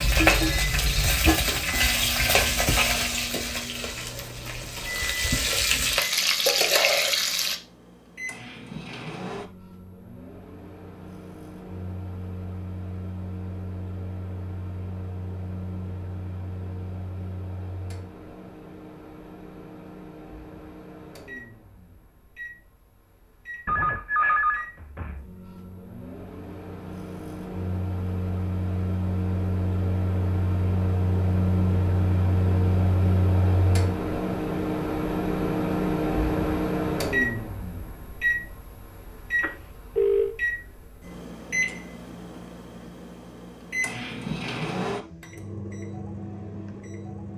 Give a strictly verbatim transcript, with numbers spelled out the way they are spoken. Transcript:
(no speech)